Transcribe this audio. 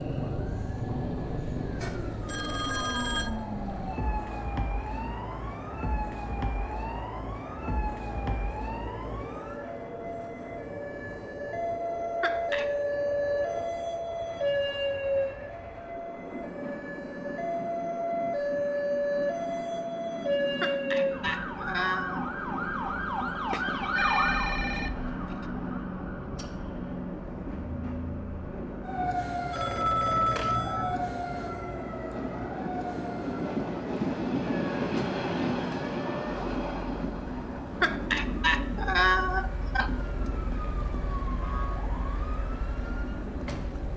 (no speech)